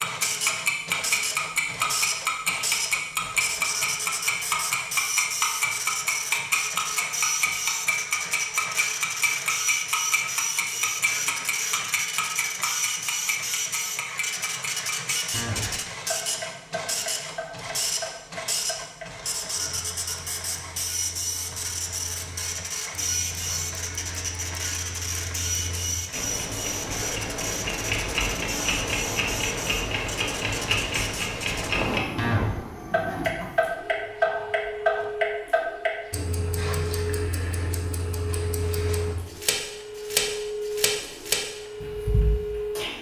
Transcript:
(no speech)